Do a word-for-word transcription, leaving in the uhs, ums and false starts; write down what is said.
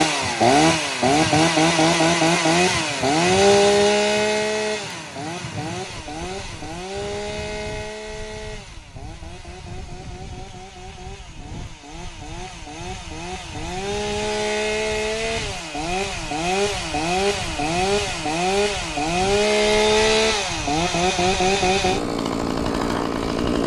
(no speech)